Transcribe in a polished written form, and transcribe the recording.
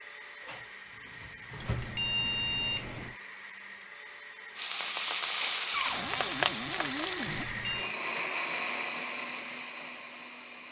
(no speech)